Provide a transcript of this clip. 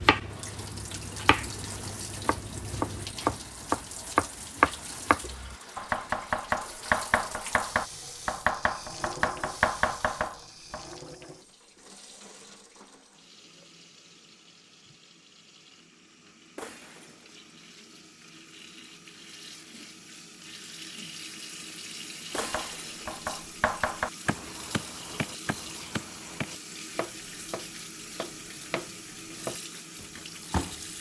(no speech)